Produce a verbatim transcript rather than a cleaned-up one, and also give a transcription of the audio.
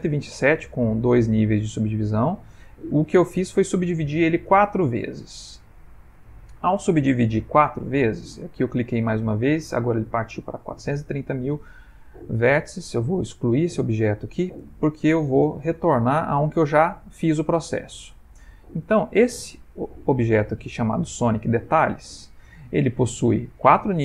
cento e vinte e sete com dois níveis de subdivisão. O que eu fiz foi subdividir ele quatro vezes. Ao subdividir quatro vezes, aqui eu cliquei mais uma vez, agora ele partiu para quatrocentos e trinta mil vértices. Eu vou excluir esse objeto aqui, porque eu vou retornar a um que eu já fiz o processo. Então, esse objeto aqui chamado Sonic Detalhes, ele possui quatro